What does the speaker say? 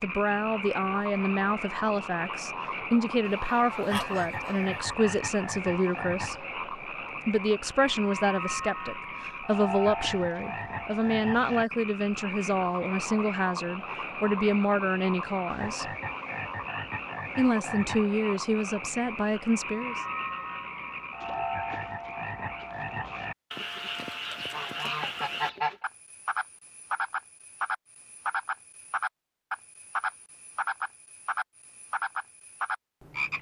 The brow, the eye, and the mouth of Halifax indicated a powerful intellect and an exquisite sense of the ludicrous. But the expression was that of a skeptic, of a voluptuary, of a man not likely to venture his all on a single hazard, or to be a martyr in any cause. In less than 2 years, he was upset by a conspiracy.